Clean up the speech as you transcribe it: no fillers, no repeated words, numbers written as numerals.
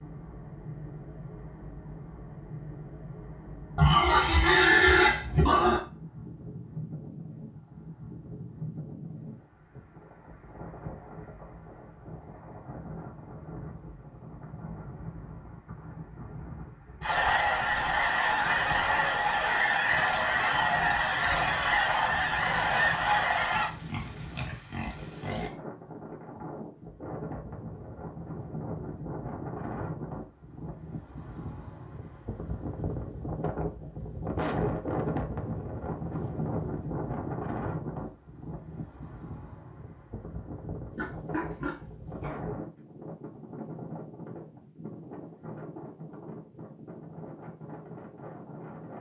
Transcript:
(no speech)